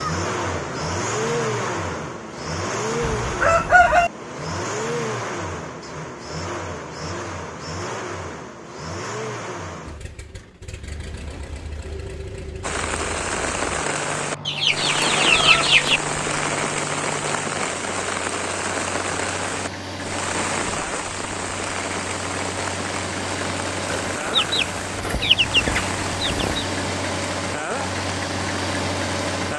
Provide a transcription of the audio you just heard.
(no speech)